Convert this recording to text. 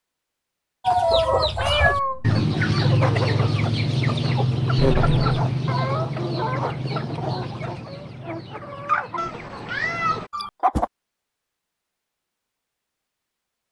(no speech)